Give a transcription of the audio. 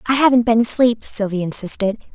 I haven't been asleep, Sylvie insisted.